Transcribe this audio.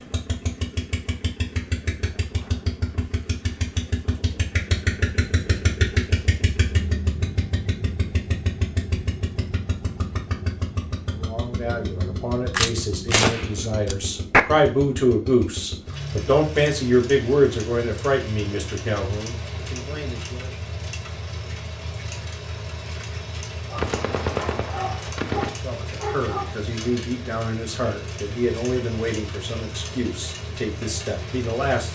Wrong value. An opponent bases ignorant desires. Cry boo to a goose. But don't fancy your big words are going to frighten me, Mr. Calhoun. The complaint is what? Felt a hurt because he knew deep down in his heart that he had only been waiting for some excuse to take this step. Be the last